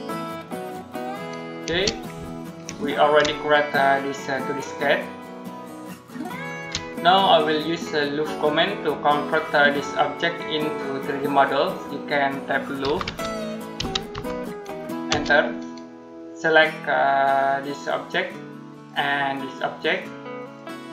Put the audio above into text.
Okay, we already create this to diskette. Now I will use a loop command to convert this object into 3D model. You can tap loop, enter, select this object and this object.